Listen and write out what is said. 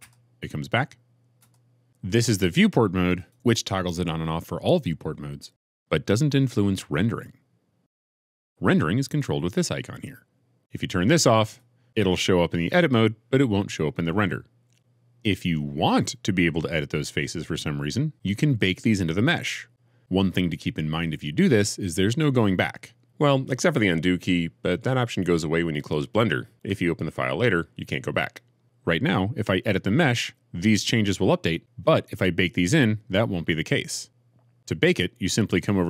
It comes back. This is the viewport mode, which toggles it on and off for all viewport modes, but doesn't influence rendering. Rendering is controlled with this icon here. If you turn this off, it'll show up in the edit mode, but it won't show up in the render. If you want to be able to edit those faces for some reason, you can bake these into the mesh. One thing to keep in mind if you do this is there's no going back. Well, except for the undo key, but that option goes away when you close Blender. If you open the file later, you can't go back. Right now, if I edit the mesh, these changes will update, but if I bake these in, that won't be the case. To bake it, you simply come over